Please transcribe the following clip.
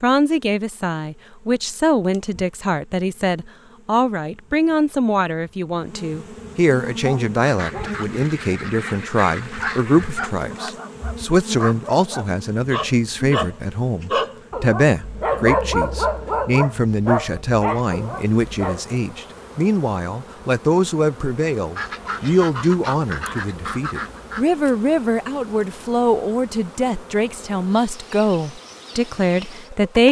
Phronsie gave a sigh, which so went to Dick's heart that he said, "All right, bring on some water if you want to." Here, a change of dialect would indicate a different tribe or group of tribes. Switzerland also has another cheese favorite at home, Tabin, grape cheese, named from the Neuchâtel wine in which it is aged. Meanwhile, let those who have prevailed yield due honor to the defeated. "River, river, outward flow, or to death Drakestail must go," declared that they